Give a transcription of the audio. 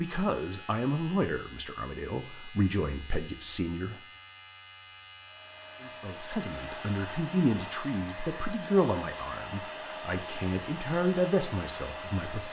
"Because I am a lawyer, Mr. Armadale," rejoined Pedgift Senior. "Of sentiment under convenient trees with a pretty girl on my arm, I can't entirely divest myself of my professional